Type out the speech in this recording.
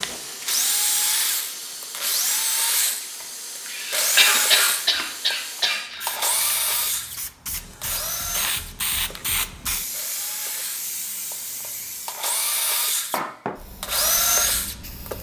(no speech)